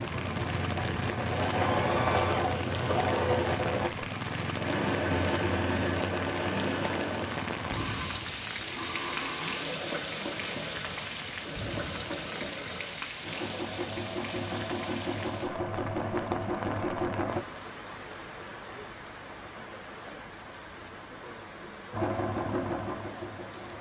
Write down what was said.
(no speech)